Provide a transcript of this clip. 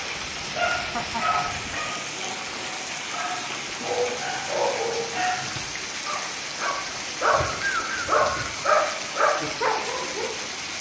(no speech)